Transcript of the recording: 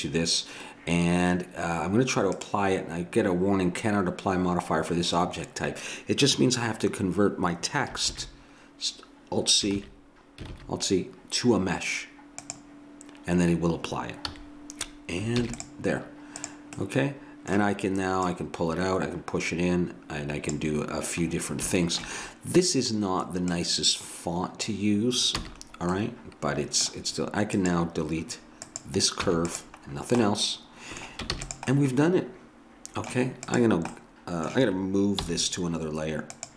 to this, and I'm going to try to apply it, and I get a warning, cannot apply modifier for this object type. It just means I have to convert my text, Alt-C, to a mesh, and then it will apply it. And there. Okay, and I can pull it out, I can push it in, and I can do a few different things. This is not the nicest font to use, all right, but it's still, I can now delete this curve and nothing else, and we've done it. Okay, I'm gonna move this to another layer.